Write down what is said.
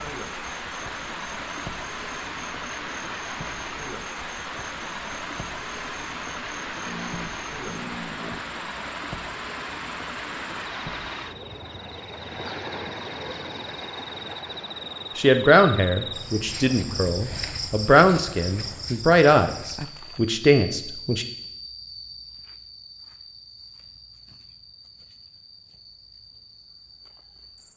She had brown hair, which didn't curl, a brown skin, and bright eyes, which danced when she...